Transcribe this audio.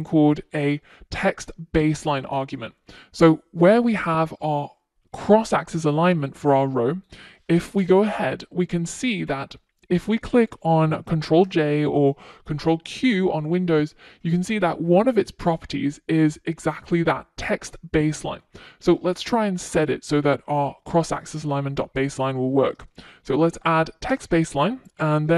called a text baseline argument. So where we have our cross-axis alignment for our row, if we go ahead, we can see that if we click on Control-J or Control-Q on Windows, you can see that one of its properties is exactly that text baseline. So let's try and set it so that our cross-axis alignment.baseline will work. So let's add text baseline, and then